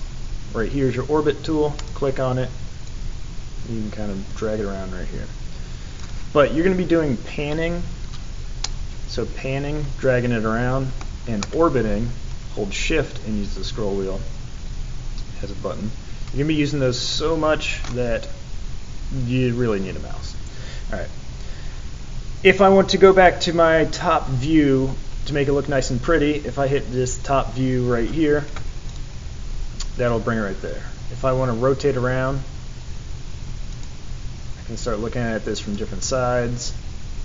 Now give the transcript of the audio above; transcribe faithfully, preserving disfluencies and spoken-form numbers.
Right here's your orbit tool. Click on it. You can kind of drag it around right here. But you're going to be doing panning. So panning, dragging it around, and orbiting. Hold shift and use the scroll wheel. It has a button. You're going to be using those so much that you really need a mouse. Alright. If I want to go back to my top view to make it look nice and pretty, if I hit this top view right here, that'll bring it right there. If I want to rotate around, I can start looking at this from different sides.